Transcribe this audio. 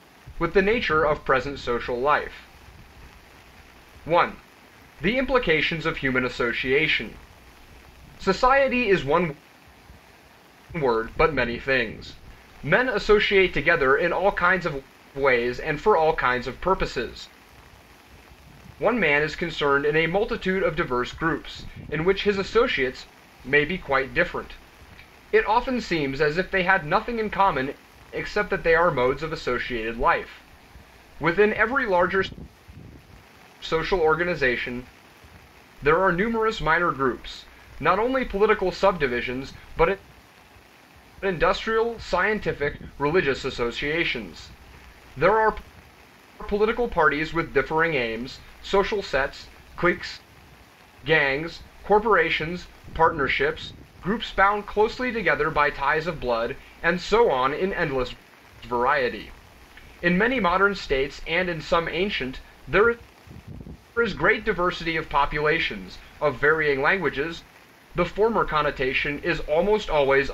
with the nature of present social life. 1. The implications of human association. Society is one word, but many things. Men associate together in all kinds of ways and for all kinds of purposes. One man is concerned in a multitude of diverse groups, in which his associates may be quite different. It often seems as if they had nothing in common except that they are modes of associated life. Within every larger social organization, there are numerous minor groups, not only political subdivisions, but industrial, scientific, religious associations. There are political parties with differing aims, social sets, cliques, gangs, corporations, partnerships, groups bound closely together by ties of blood, and so on in endless variety. In many modern states and in some ancient, there is great diversity of populations, of varying languages. The former connotation is almost always